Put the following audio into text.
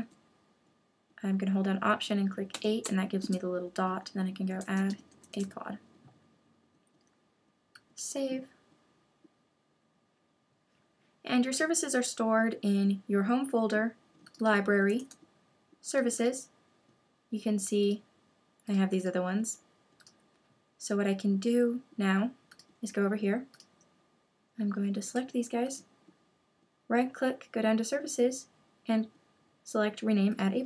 I'm going to hold down Option and click 8, and that gives me the little dot. Then I can go add a pod. Save. And your services are stored in your home folder, Library, Services. You can see I have these other ones. So what I can do now is go over here. I'm going to select these guys, right click, go down to Services, and select Rename, Add a